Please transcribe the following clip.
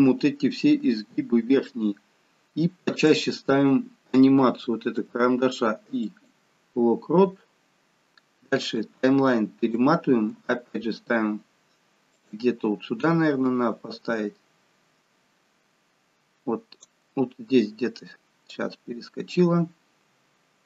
вот эти все изгибы верхние. И почаще ставим анимацию вот это карандаша и локрот. Дальше таймлайн перематываем. Опять же ставим где-то вот сюда, наверное, надо поставить. Вот здесь где-то сейчас перескочила.